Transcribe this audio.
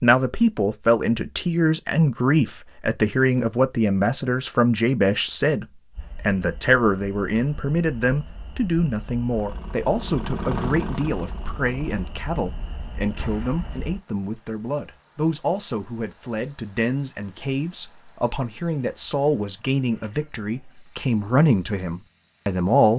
Now the people fell into tears and grief at the hearing of what the ambassadors from Jabesh said, and the terror they were in permitted them to do nothing more. They also took a great deal of prey and cattle, and killed them and ate them with their blood. Those also who had fled to dens and caves, upon hearing that Saul was gaining a victory, came running to him, and them all